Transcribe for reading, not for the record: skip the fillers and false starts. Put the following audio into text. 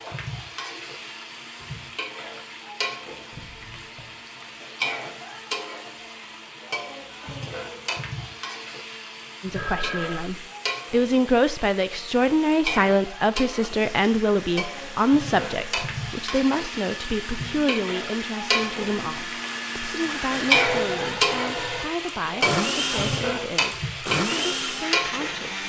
of questioning them. It was engrossed by the extraordinary silence of her sister and Willoughby on the subject, which they must know to be peculiarly interesting to them all. It is about Miss Williams, and, by the by, the fair she is. She looks very conscious,